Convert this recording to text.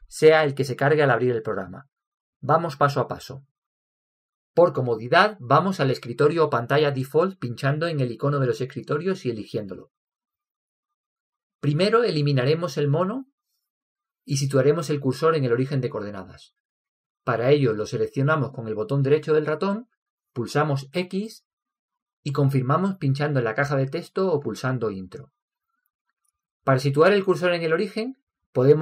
sea el que se cargue al abrir el programa. Vamos paso a paso. Por comodidad, vamos al escritorio o pantalla default pinchando en el icono de los escritorios y eligiéndolo. Primero eliminaremos el mono y situaremos el cursor en el origen de coordenadas. Para ello lo seleccionamos con el botón derecho del ratón, pulsamos X y confirmamos pinchando en la caja de texto o pulsando Intro. Para situar el cursor en el origen, podemos